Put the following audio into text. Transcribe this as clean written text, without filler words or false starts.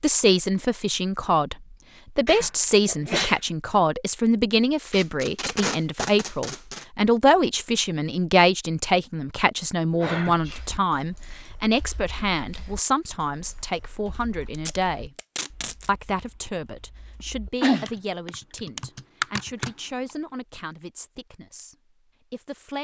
The season for fishing cod. The best season for catching cod is from the beginning of February to the end of April, and although each fisherman engaged in taking them catches no more than one at a time, an expert hand will sometimes take 400 in a day. Like that of turbot, should be of a yellowish tint, and should be chosen on account of its thickness. If the